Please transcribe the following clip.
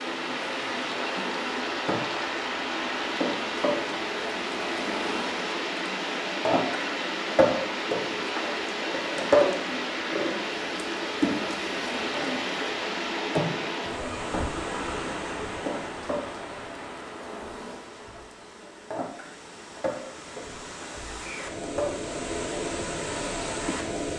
(no speech)